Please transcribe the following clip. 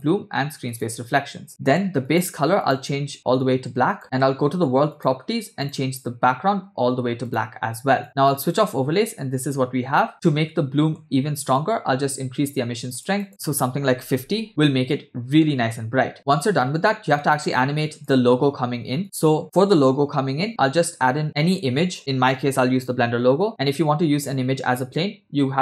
bloom and screen space reflections. Then the base color I'll change all the way to black, and I'll go to the world properties and change the background all the way to black as well. Now I'll switch off overlays, and this is what we have. To make the bloom even stronger, I'll just increase the emission strength. So something like 50 will make it really nice and bright. Once you're done with that, you have to actually animate the logo coming in. So for the logo coming in, I'll just add in any image. In my case, I'll use the Blender logo. And if you want to use an image as a plane, you have